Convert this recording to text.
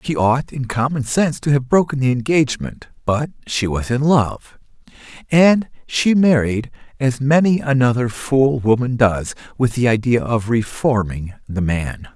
He ought, in common sense, to have broken the engagement, but she was in love. And she married, as many another fool woman does, with the idea of reforming the man.